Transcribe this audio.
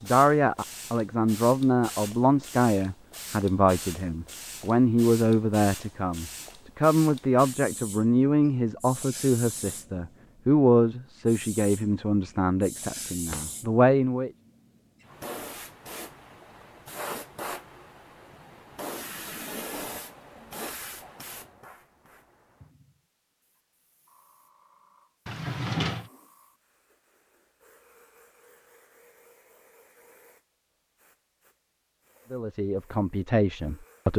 Daria Alexandrovna Oblonskaya had invited him, when he was over there, to come with the object of renewing his offer to her sister, who would, so she gave him to understand, accept him now. The way in which of computation.